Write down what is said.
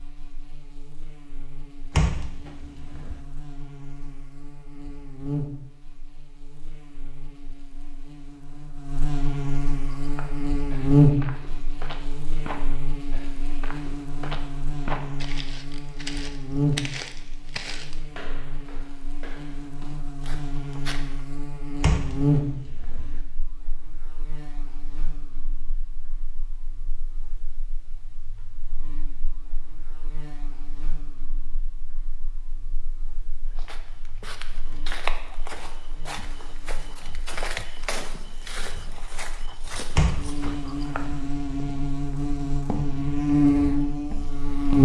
(no speech)